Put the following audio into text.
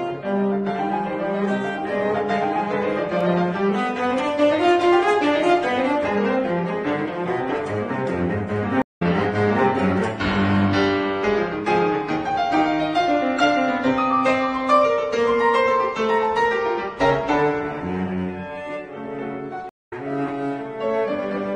(no speech)